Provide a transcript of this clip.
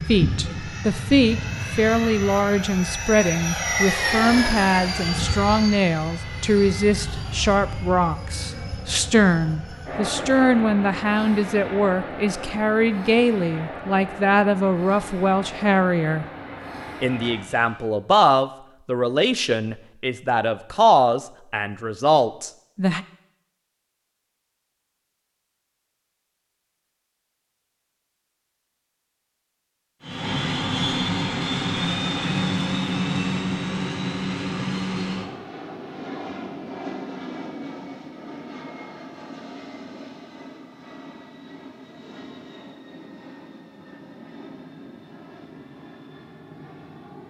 Feet. The feet, fairly large and spreading, with firm pads and strong nails to resist sharp rocks. Stern. The stern, when the hound is at work, is carried gaily, like that of a rough Welsh Harrier. In the example above, the relation is that of cause and result.